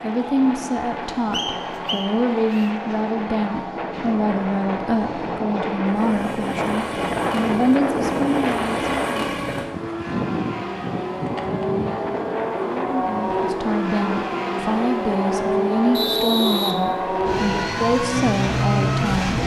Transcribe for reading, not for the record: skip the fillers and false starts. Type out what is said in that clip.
Everything was set up top. The lower rigging rattled down, or rather rattled up, according to the modern fashion, an abundance of spring rods was tied down. 5 days of rainy, stormy weather, and with close sail all the time.